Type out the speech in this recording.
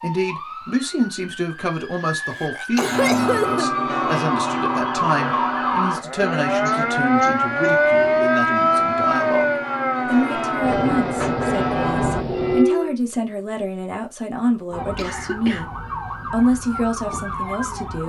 Indeed, Lucian seems to have covered almost the whole field of universe, as understood at that time, in his determination to turn it into ridicule in that amusing dialogue. "Then write to her at once," said Grace, "and tell her to send her letter in an outside envelope addressed to me. Unless you girls have something else to do,